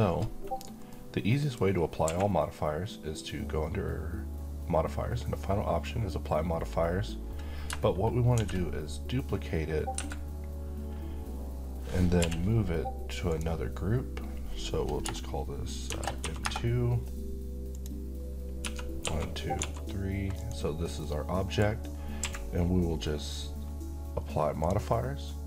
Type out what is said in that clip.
So, the easiest way to apply all modifiers is to go under modifiers, and the final option is apply modifiers. But what we want to do is duplicate it and then move it to another group. So we'll just call this M2, 1, 2, 3. So this is our object, and we will just apply modifiers.